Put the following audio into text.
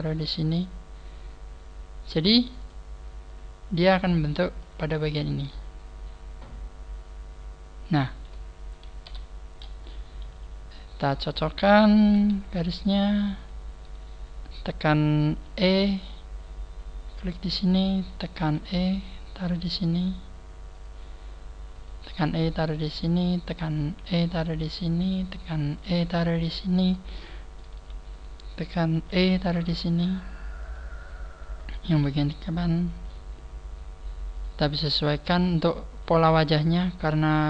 taruh di sini. Jadi dia akan membentuk pada bagian ini. Nah, kita cocokkan garisnya, tekan E, klik di sini, tekan E, taruh di sini, tekan E, taruh di sini, tekan E, taruh di sini, tekan E, taruh di sini, tekan E, taruh di sini. Yang bagian depan kita bisa sesuaikan untuk pola wajahnya, karena